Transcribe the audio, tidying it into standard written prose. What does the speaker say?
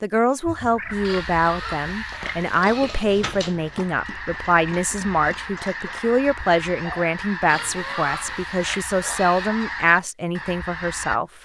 The girls will help you about them, and I will pay for the making up," replied Mrs. March, who took peculiar pleasure in granting Beth's requests because she so seldom asked anything for herself.